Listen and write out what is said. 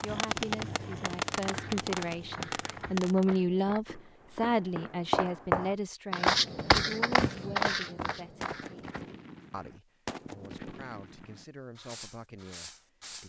Your happiness is my first consideration, and the woman you love, sadly as she has been led astray, is always worthy of a better fate. Was proud to consider himself a buccaneer,